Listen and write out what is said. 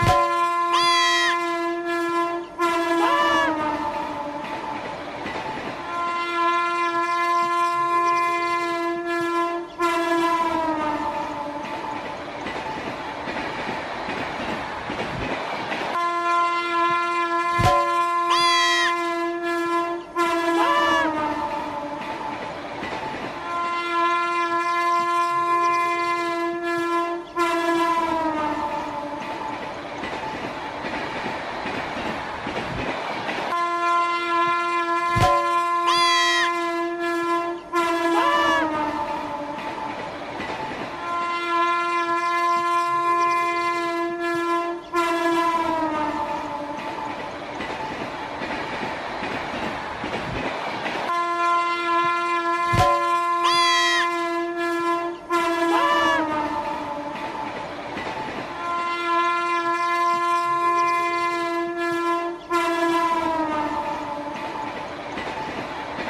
(no speech)